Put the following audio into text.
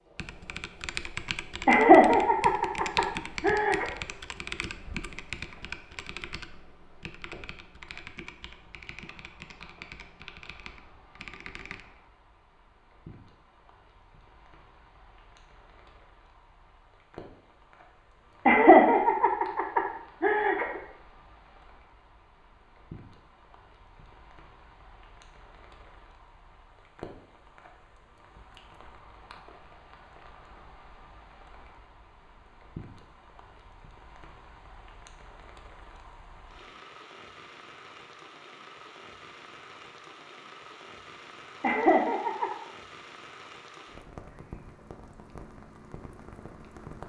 (no speech)